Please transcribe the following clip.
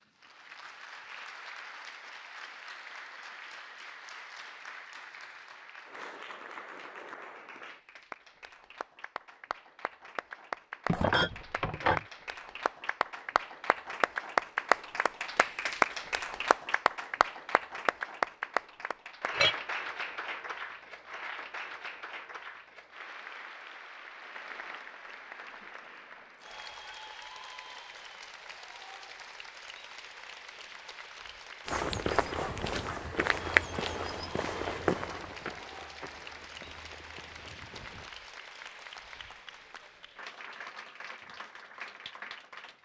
(no speech)